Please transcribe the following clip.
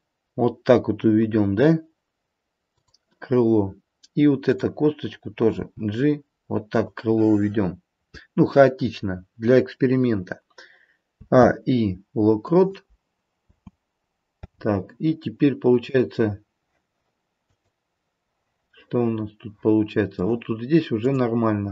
Вот так вот уведем, да? Крыло. И вот эту косточку тоже G. Вот так крыло уведем. Ну, хаотично. Для эксперимента. И локрот. Так. И теперь получается... Что у нас тут получается? Вот тут здесь уже нормально.